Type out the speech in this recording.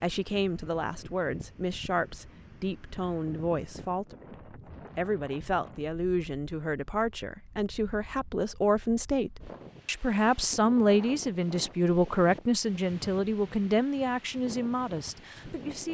As she came to the last words Miss Sharp's deep toned voice faltered. Everybody felt the allusion to her departure and to her hapless orphan state. Perhaps some ladies of indisputable correctness and gentility will condemn the action as immodest, but you see